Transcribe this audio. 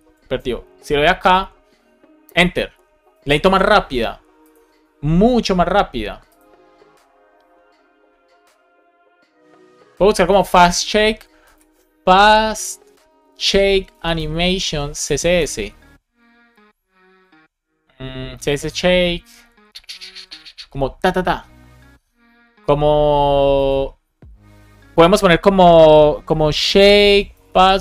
Pero, tío, si lo doy acá, Enter. La necesito más rápida. Mucho más rápida. Puedo buscar como Fast Shake Animation CSS. CSS Shake. Como Como... Podemos poner como Shake, Fast